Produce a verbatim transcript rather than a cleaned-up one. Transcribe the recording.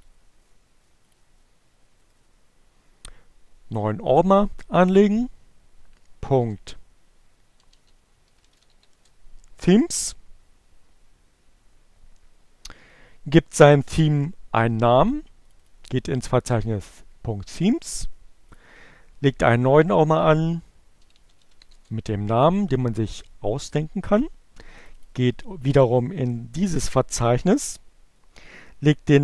Neuen Ordner anlegen. Punkt. Themes. Gibt seinem Theme einen Namen. Geht ins Verzeichnis .themes. Legt einen neuen Ordner an mit dem Namen, den man sich ausdenken kann. Geht wiederum in dieses Verzeichnis. Legt den